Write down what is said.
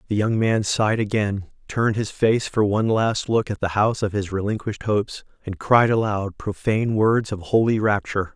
The young man sighed again, turned his face for one last look at the house of his relinquished hopes, and cried aloud profane words of holy rapture.